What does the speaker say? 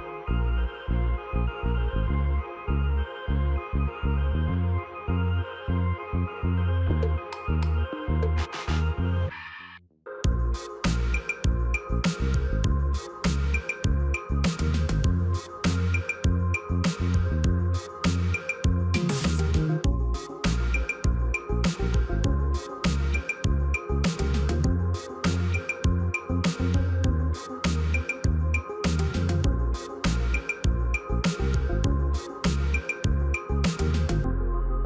(no speech)